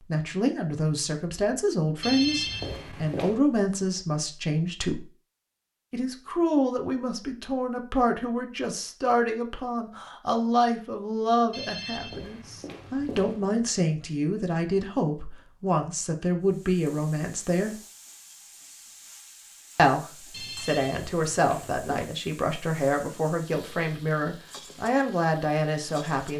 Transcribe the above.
Naturally, under those circumstances, old friends and old romances must change too. It is cruel that we must be torn apart who were just starting upon a life of love and happiness. I don't mind saying to you that I did hope once that there would be a romance there. Well, said Anne to herself that night as she brushed her hair before her gilt-framed mirror, I am glad Diana is so happy